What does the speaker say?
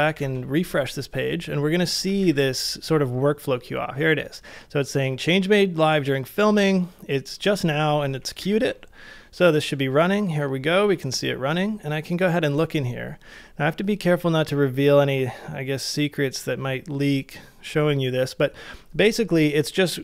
back and refresh this page, and we're going to see this sort of workflow queue off. Here it is. So it's saying change made live during filming. It's just now, and it's queued it. So this should be running. Here we go. We can see it running, and I can go ahead and look in here. Now, I have to be careful not to reveal any, I guess, secrets that might leak showing you this, but basically it's just